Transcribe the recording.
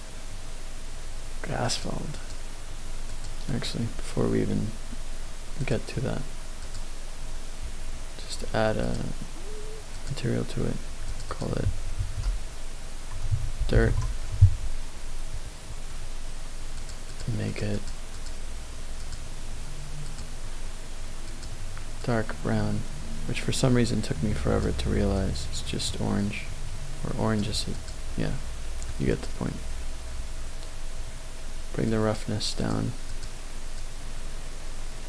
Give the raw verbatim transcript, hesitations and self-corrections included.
Grasvald. Actually, before we even get to that, just add a material to it, call it dirt, and make it dark brown, which for some reason took me forever to realize it's just orange, or orange is it, yeah, you get the point. Bring the roughness down.